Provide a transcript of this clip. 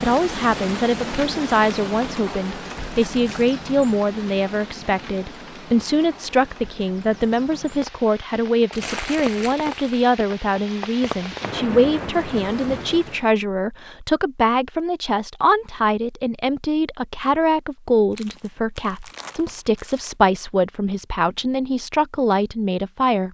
It always happens that if a person's eyes are once opened, they see a great deal more than they ever expected, and soon it struck the king that the members of his court had a way of disappearing one after the other without any reason. She waved her hand, and the chief treasurer took a bag from the chest, untied it, and emptied a cataract of gold into the fur cap, some sticks of spice wood from his pouch, and then he struck a light and made a fire.